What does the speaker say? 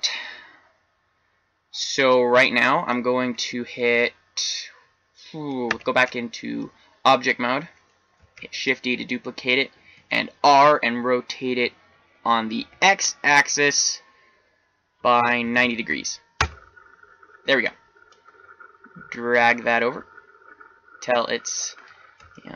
So right now I'm going to hit, go back into object mode, hit Shift-D to duplicate it, and R and rotate it on the X-axis by 90 degrees. There we go. Drag that over till it's